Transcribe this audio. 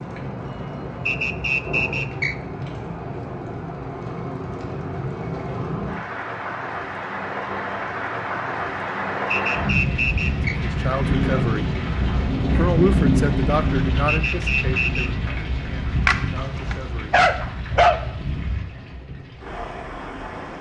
Child recovery. Colonel Luford said the doctor did not anticipate that there would